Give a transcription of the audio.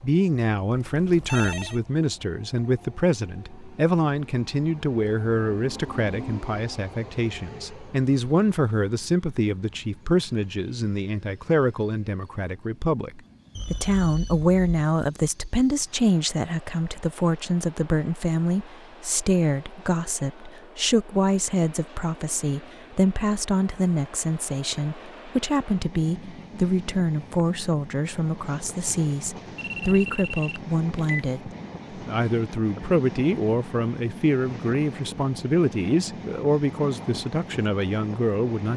Being now on friendly terms with ministers and with the president, Eveline continued to wear her aristocratic and pious affectations, and these won for her the sympathy of the chief personages in the anti-clerical and democratic republic. The town, aware now of the stupendous change that had come to the fortunes of the Burton family, stared, gossiped, shook wise heads of prophecy, then passed on to the next sensation, which happened to be the return of 4 soldiers from across the seas, 3 crippled, 1 blinded. Either through probity or from a fear of grave responsibilities, or because the seduction of a young girl would not